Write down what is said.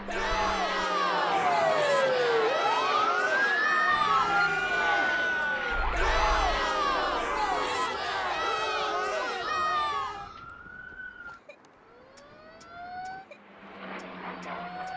(no speech)